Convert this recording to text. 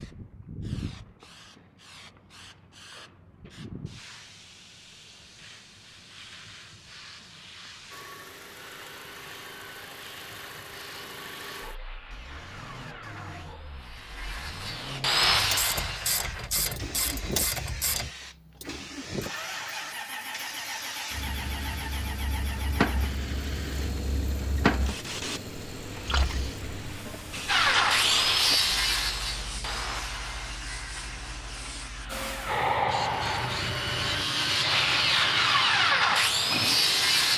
(no speech)